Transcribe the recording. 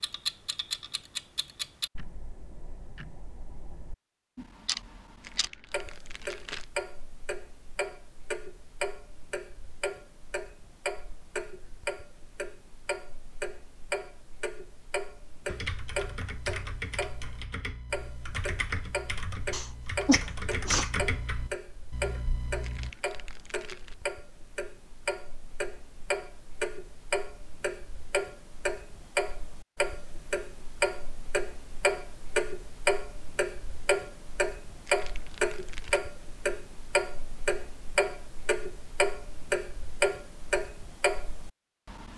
(no speech)